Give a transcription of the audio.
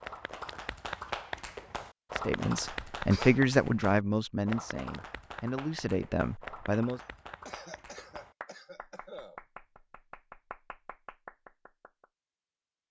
statements and figures that would drive most men insane and elucidate them by the most